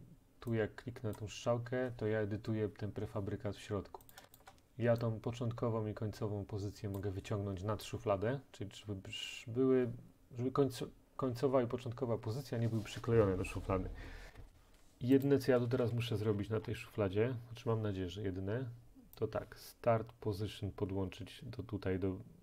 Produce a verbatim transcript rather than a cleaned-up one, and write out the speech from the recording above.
tu jak kliknę tą strzałkę, to ja edytuję ten prefabrykat w środku. Ja tą początkową i końcową pozycję mogę wyciągnąć nad szufladę, czyli żeby były, żeby końco, końcowa i początkowa pozycja nie były przyklejone do szuflady. Jedne, co ja tu teraz muszę zrobić na tej szufladzie, znaczy mam nadzieję, że jedyne, to tak, start position podłączyć do tutaj do